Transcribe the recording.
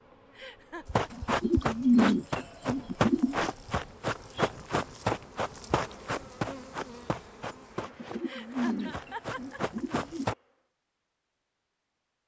(no speech)